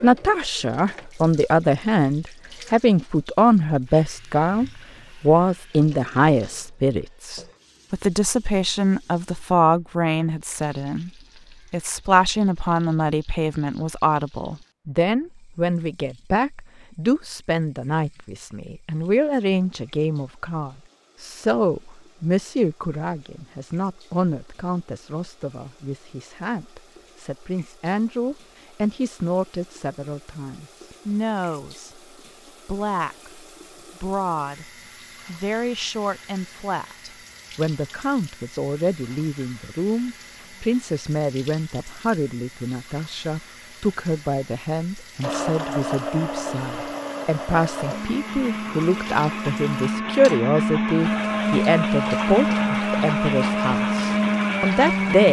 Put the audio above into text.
Natasha, on the other hand, having put on her best gown, was in the highest spirits. With the dissipation of the fog, rain had set in. Its splashing upon the muddy pavement was audible. Then, when we get back, do spend the night with me, and we'll arrange a game of cards. So, Monsieur Kuragin has not honored Countess Rostova with his hand, said Prince Andrew, and he snorted several times. Nose. Black. Broad. Very short and flat. When the Count was already leaving the room, Princess Mary went up hurriedly to Natasha, took her by the hand, and said with a deep sigh, and passing people who looked after him with curiosity, he entered the porch of the Emperor's house. On that day,